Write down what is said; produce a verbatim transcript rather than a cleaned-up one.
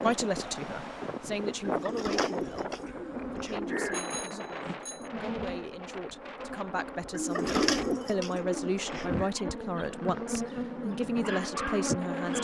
Write a letter to her, saying that you have gone away for health, the change of scene possible, gone away, in short, to come back better someday. Fill in my resolution by writing to Clara at once, and giving you the letter to place in her hands